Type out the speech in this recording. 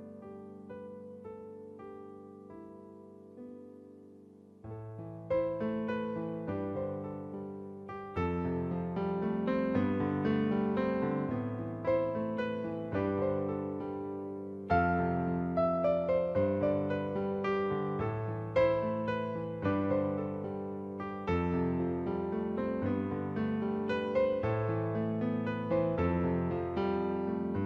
(no speech)